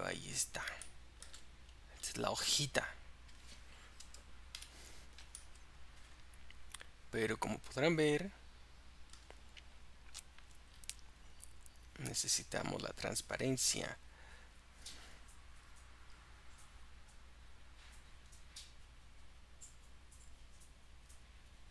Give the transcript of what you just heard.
Ahí está. Esta es la hojita. Pero como podrán ver, necesitamos la transparencia.